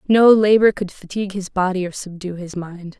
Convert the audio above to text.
No labor could fatigue his body or subdue his mind.